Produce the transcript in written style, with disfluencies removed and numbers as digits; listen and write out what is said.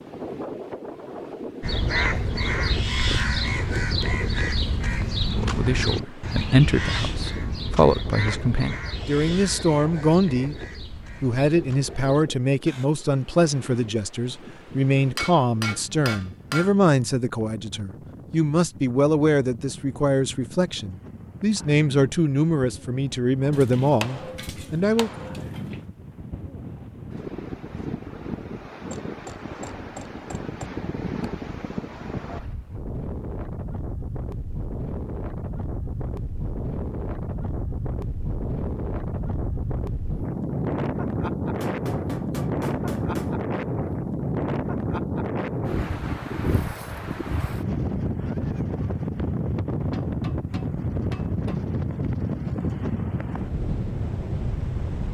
With his shoulder, and entered the house, followed by his companion. During this storm, Gondi, who had it in his power to make it most unpleasant for the jesters, remained calm and stern. "Never mind," said the coadjutor. "You must be well aware that this requires reflection. These names are too numerous for me to remember them all, and I will..."